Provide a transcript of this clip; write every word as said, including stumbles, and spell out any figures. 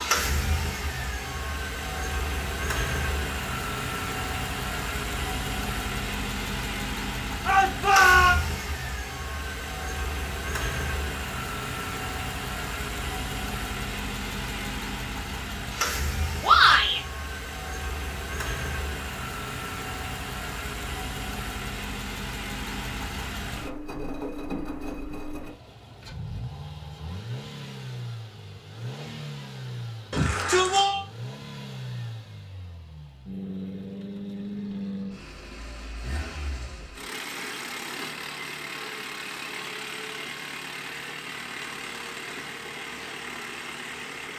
(no speech)